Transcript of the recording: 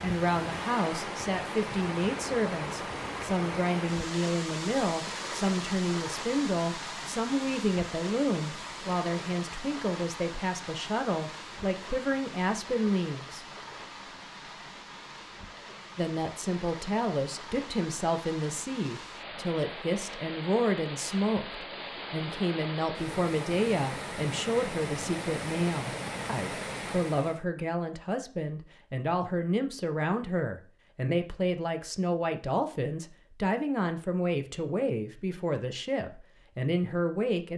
and round the house sat 50 maidservants, some grinding the meal in the mill, some turning the spindle, some weaving at the loom, while their hands twinkled as they passed the shuttle like quivering aspen leaves. Then that simple Talus dipped himself in the sea, till it hissed and roared and smoked, and came and knelt before Medea and showed her the secret nail, for love of her gallant husband and all her nymphs around her, and they played like snow-white dolphins, diving on from wave to wave before the ship, and in her wake